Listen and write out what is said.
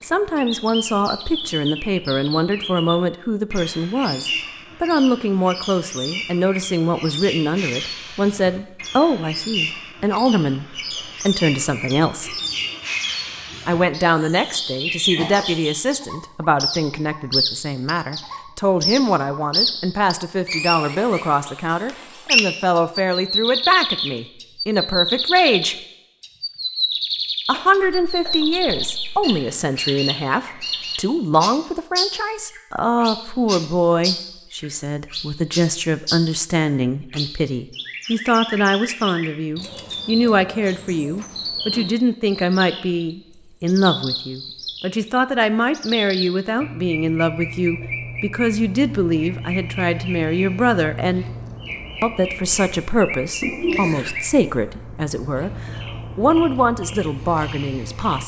Sometimes one saw a picture in the paper and wondered for a moment who the person was. But on looking more closely and noticing what was written under it, one said, "Oh, I see, an alderman," and turned to something else. I went down the next day to see the deputy assistant about a thing connected with the same matter, told him what I wanted, and passed a $50 bill across the counter, and the fellow fairly threw it back at me, in a perfect rage. 150 years, only a century and a half. Too long for the franchise? "Ah, poor boy," she said, with a gesture of understanding and pity. "You thought that I was fond of you. You knew I cared for you, but you didn't think I might be in love with you. But you thought that I might marry you without being in love with you, because you did believe I had tried to marry your brother, and felt that for such a purpose, almost sacred, as it were, one would want as little bargaining as possible.